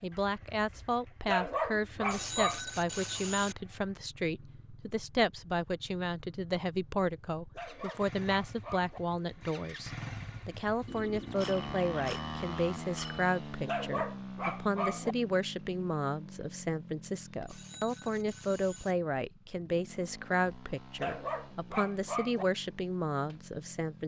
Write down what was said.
A black asphalt path curved from the steps by which you mounted from the street to the steps by which you mounted to the heavy portico before the massive black walnut doors. The California photo playwright can base his crowd picture upon the city-worshipping mobs of San Francisco. California photo playwright can base his crowd picture upon the city-worshipping mobs of San Francisco.